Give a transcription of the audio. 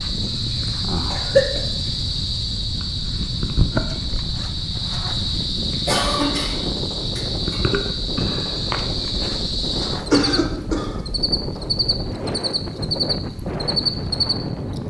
(no speech)